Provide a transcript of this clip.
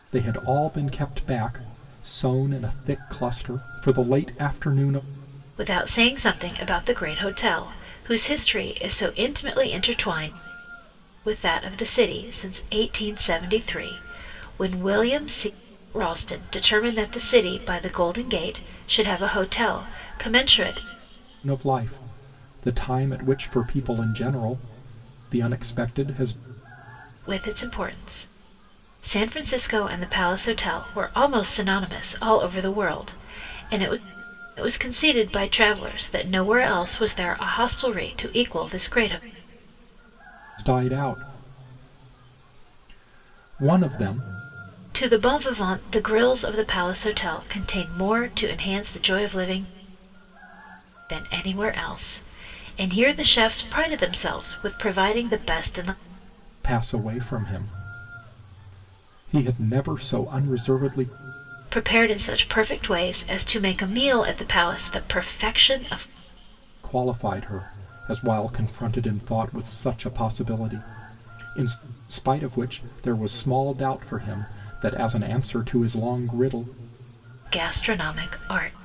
They had all been kept back, sown in a thick cluster, for the late afternoon of... Without saying something about the great hotel, whose history is so intimately intertwined with that of the city since 1873, when William C. Ralston determined that the city by the Golden Gate should have a hotel commensurate of life, the time at which for people in general the unexpected has with its importance. San Francisco and the Palace Hotel were almost synonymous all over the world, and it was conceded by travelers that nowhere else was there a hostelry to equal this great hotel. Died out. One of them. To the bon vivant, the grilles of the Palace Hotel contained more to enhance the joy of living than anywhere else, and here the chefs prided themselves with providing the best in the... Pass away from him. He had never so unreservedly prepared in such perfect ways as to make a meal at the palace the perfection of qualified her, as while confronted in thought with such a possibility, in spite of which there was small doubt for him that as an answer to his long riddle, gastronomic art